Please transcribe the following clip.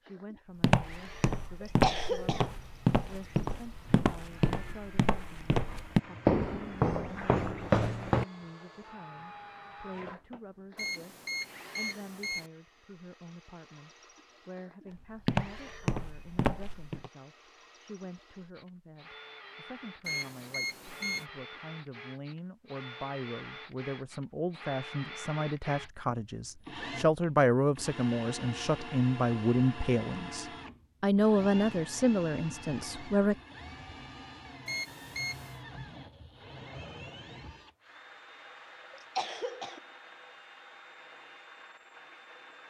She went from her area to the rest of the world, where she spent the time in a crowded company, news of the town, played 2 rubbers at whist, and then retired to her own apartment, where, having passed another hour in undressing herself, she went to her own bed. The second turning on my right took me into a kind of lane or by-road, where there were some old-fashioned, semi-detached cottages, sheltered by a row of sycamores and shut in by wooden palings. I know of another similar instance, where